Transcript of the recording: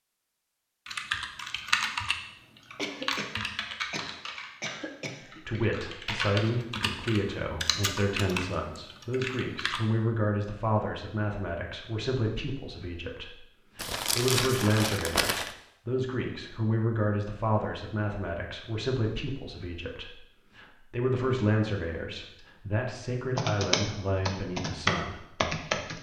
To wit, Poseidon and Cleito and their 10 sons, those Greeks whom we regard as the fathers of mathematics, were simply pupils of Egypt. They were the first land surveyors. Those Greeks whom we regard as the fathers of mathematics were simply pupils of Egypt. They were the first land surveyors, that sacred island lying beneath the sun.